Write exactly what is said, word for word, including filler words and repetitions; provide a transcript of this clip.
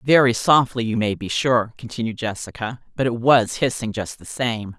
Very softly, you may be sure, continued Jessica, but it was hissing just the same.